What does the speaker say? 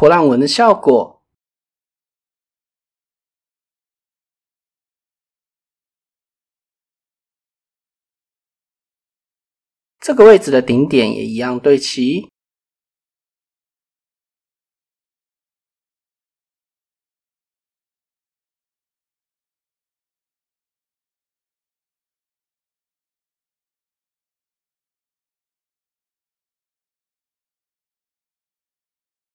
波浪纹的效果。这个位置的顶点也一样对齐。